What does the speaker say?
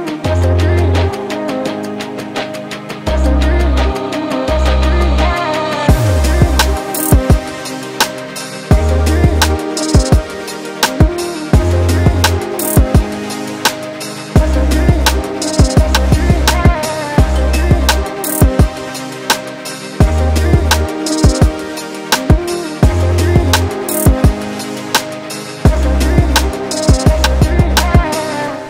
(no speech)